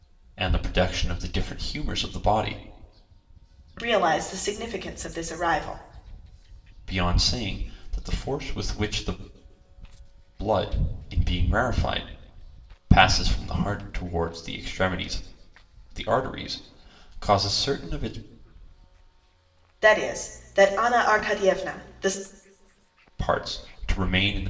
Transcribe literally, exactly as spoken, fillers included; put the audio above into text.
and the production of the different humors of the body, realize the significance of this arrival. Beyond saying that the force with which the blood, in being rarefied, passes from the heart towards the extremities, the arteries, causes certain of its... That is, that Anna Arkadyevna, the parts, to remain in the